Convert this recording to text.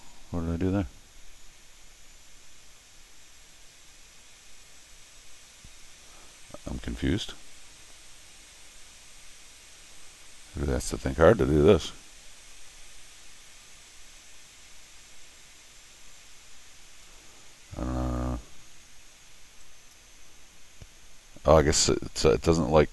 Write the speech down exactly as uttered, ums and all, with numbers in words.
What did I do there? I'm confused. Who has to think hard to do this? I don't know. Oh, I guess it, it doesn't like